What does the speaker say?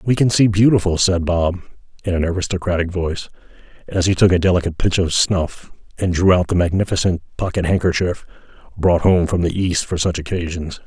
"We can see beautiful," said Bob, in an aristocratic voice, as he took a delicate pinch of snuff and drew out the magnificent pocket handkerchief brought home from the East for such occasions.